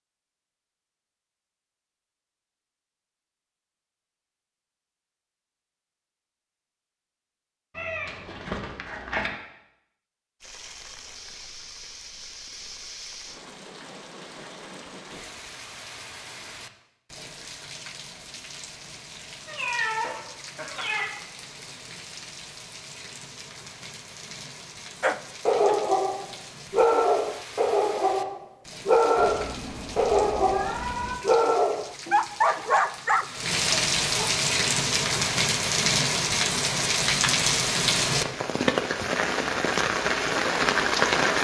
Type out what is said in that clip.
(no speech)